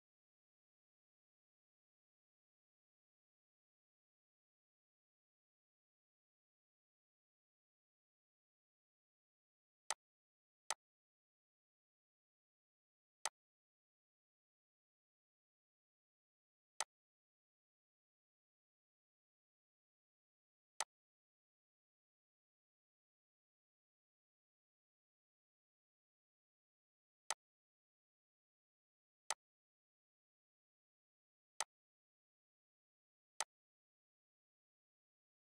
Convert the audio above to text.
(no speech)